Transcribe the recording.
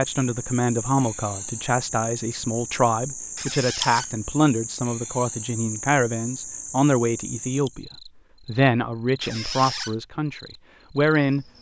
under the command of Hamilcar to chastise a small tribe which had attacked and plundered some of the Carthaginian caravans on their way to Ethiopia, then a rich and prosperous country, wherein